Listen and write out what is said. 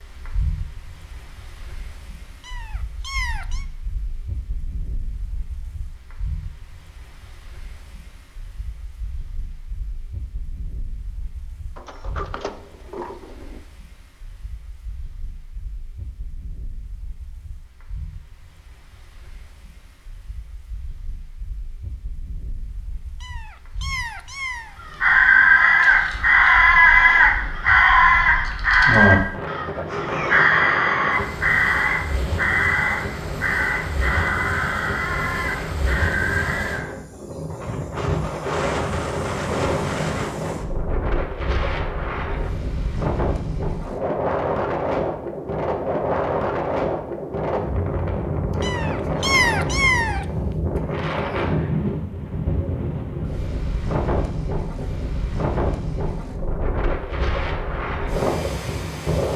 (no speech)